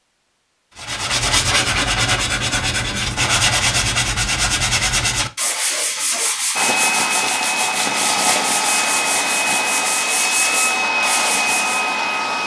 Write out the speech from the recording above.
(no speech)